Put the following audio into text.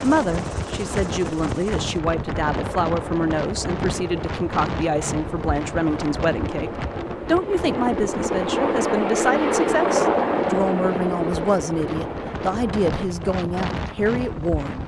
"Mother," she said jubilantly as she wiped a dab of flour from her nose and proceeded to concoct the icing for Blanche Remington's wedding cake, "don't you think my business venture has been a decided success?" Jerome Irving always was an idiot. The idea of his going after Harriet Warren.